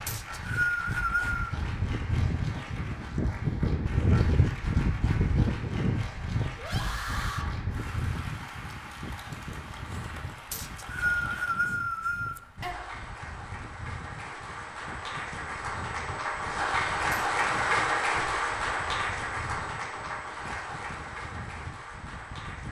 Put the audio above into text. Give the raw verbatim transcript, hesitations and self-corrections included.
(no speech)